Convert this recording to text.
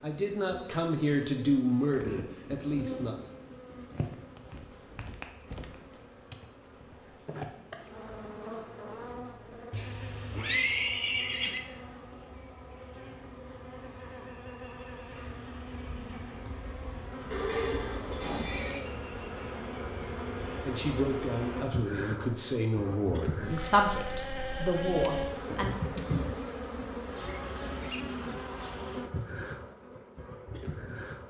I did not come here to do murder, at least not. And she broke down utterly and could say no more. Subject, the war, and...